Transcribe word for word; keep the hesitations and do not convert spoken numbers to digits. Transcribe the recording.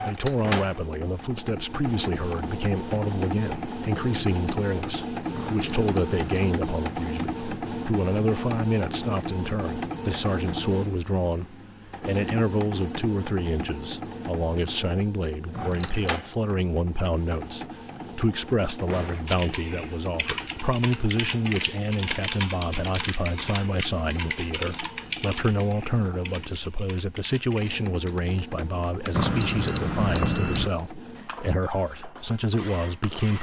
They tore on rapidly, and the footsteps previously heard became audible again, increasing in clearness, which told that they gained upon the fugitive, who in another five minutes stopped and turned. The sergeant's sword was drawn, and at intervals of two or three inches along its shining blade were impaled fluttering one-pound notes to express the lavish bounty that was offered. The prominent position which Anne and Captain Bob had occupied side by side in the theater left her no alternative but to suppose that the situation was arranged by Bob as a species of defiance to herself, and her heart, such as it was, became